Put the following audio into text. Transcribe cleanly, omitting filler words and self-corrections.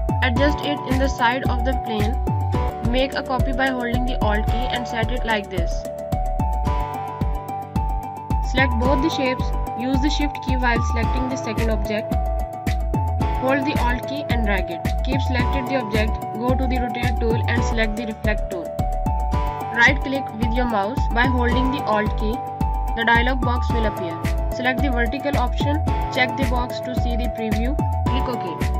Adjust it in the side of the plane. Make a copy by holding the Alt key and set it like this. Select both the shapes. Use the Shift key while selecting the second object. Hold the Alt key and drag it. Keep selected the object. Go to the Rotate tool and select the Reflect tool. Right click with your mouse by holding the Alt key. The dialog box will appear. Select the vertical option. Check the box to see the preview. Click OK.